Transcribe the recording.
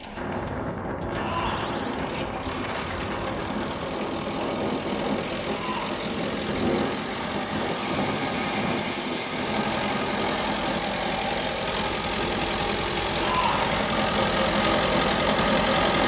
(no speech)